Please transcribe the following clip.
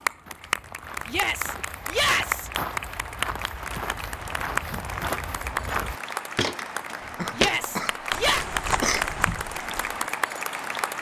Yes! Yes! Yes! Yes!